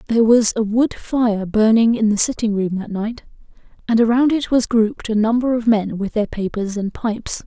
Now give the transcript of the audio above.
There was a wood fire burning in the sitting room that night, and around it was grouped a number of men with their papers and pipes.